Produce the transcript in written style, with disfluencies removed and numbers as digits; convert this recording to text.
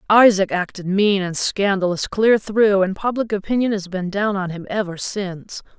Isaac acted mean and scandalous clear through, and public opinion has been down on him ever since.